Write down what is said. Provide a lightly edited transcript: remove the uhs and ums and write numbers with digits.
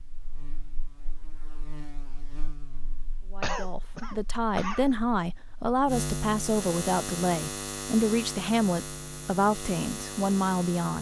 Wide gulf. The tide, then high, allowed us to pass over without delay and to reach the hamlet of Altanes 1 mile beyond.